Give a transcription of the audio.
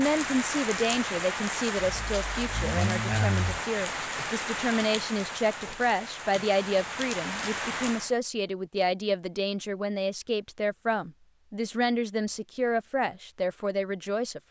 Men conceive a danger, they conceive it as still future and are determined to fear it. This determination is checked afresh by the idea of freedom, which became associated with the idea of the danger when they escaped therefrom. This renders them secure afresh, therefore they rejoice afresh.